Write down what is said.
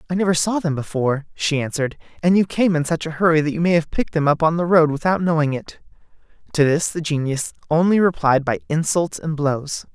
"I never saw them before," she answered, "and you came in such a hurry that you may have picked them up on the road without knowing it." To this the genius only replied by insults and blows.